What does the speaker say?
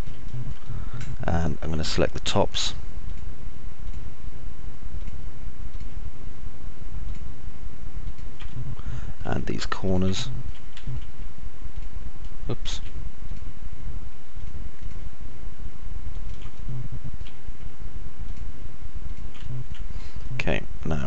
and I'm going to select the tops. And these corners. Oops. Okay, now